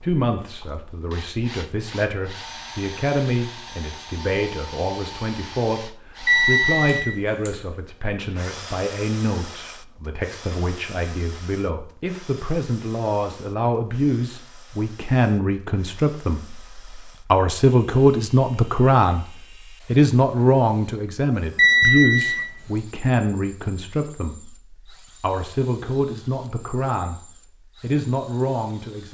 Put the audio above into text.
2 months after the receipt of this letter, the Academy, in its debate of August 24th, replied to the address of its pensioner by a note, the text of which I give below. If the present laws allow abuse, we can reconstruct them. Our civil code is not the Quran. It is not wrong to examine it. Abuse, we can reconstruct them. Our civil code is not the Quran. It is not wrong to examine